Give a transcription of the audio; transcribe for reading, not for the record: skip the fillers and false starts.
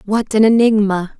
What an enigma!